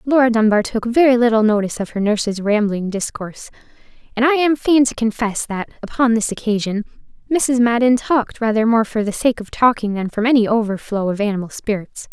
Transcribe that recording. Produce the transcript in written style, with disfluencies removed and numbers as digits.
Laura Dunbar took very little notice of her nurse's rambling discourse, and I am fain to confess that, upon this occasion, Mrs. Madden talked rather more for the sake of talking than from any overflow of animal spirits.